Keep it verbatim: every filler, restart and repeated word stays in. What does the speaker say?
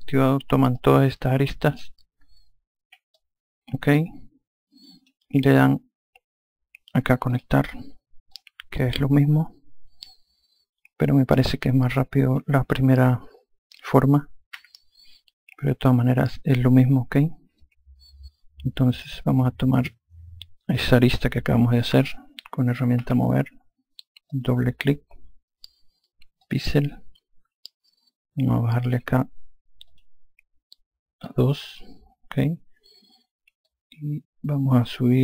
activado, toman todas estas aristas, ok, y le dan acá conectar, que es lo mismo, pero me parece que es más rápido la primera forma, pero de todas maneras es lo mismo, ok. Entonces vamos a tomar esa arista que acabamos de hacer con la herramienta mover, doble clic, píxel, vamos a bajarle acá a dos, ok, y vamos a subir